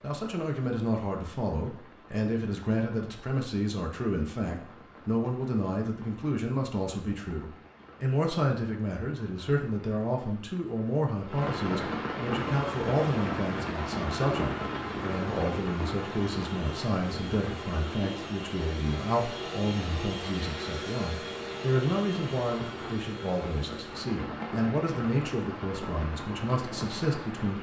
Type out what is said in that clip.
Now, such an argument is not hard to follow, and if it is granted that its premises are true in fact, no one will deny that the conclusion must also be true. In more scientific matters, it is certain that there are often two or more hypotheses which account for all the known facts about some subject, and although in such cases mad science endeavor to find facts which will rule out all the hypotheses except one, there is no reason why they should always succeed. And what is the nature of the correspondence which must subsist between